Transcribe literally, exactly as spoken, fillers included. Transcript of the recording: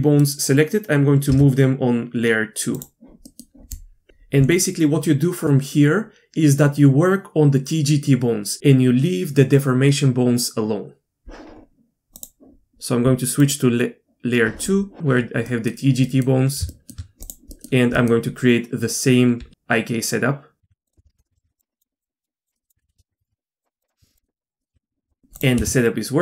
bones selected, I'm going to move them on layer two. And basically what you do from here is that you work on the T G T bones and you leave the deformation bones alone. So I'm going to switch to la layer two, where I have the T G T bones, and I'm going to create the same I K setup. And the setup is working.